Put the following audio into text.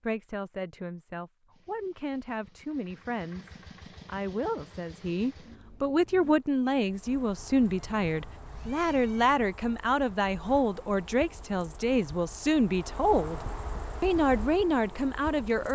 Drakestail said to himself, "One can't have too many friends." "I will," says he, "but with your wooden legs you will soon be tired. Ladder, ladder, come out of thy hold, or Drakestail's days will soon be told. Reynard, Reynard, come out of your